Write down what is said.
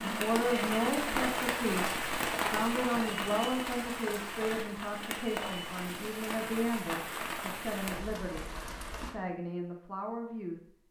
Borders north central east, founded on his well-intended to the spirit of intoxication on the evening of the ambush, was set him at liberty. Sagany, in the flower of youth,